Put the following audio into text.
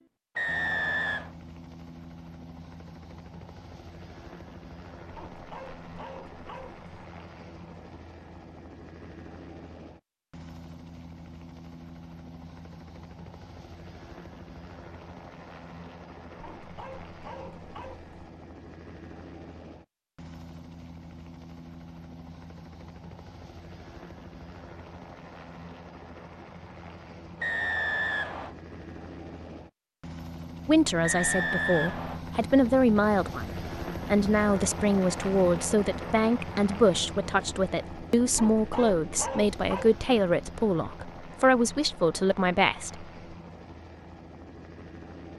Winter, as I said before, had been a very mild one, and now the spring was toward, so that bank and bush were touched with it. 2 small clothes made by a good tailor at Porlock, for I was wishful to look my best.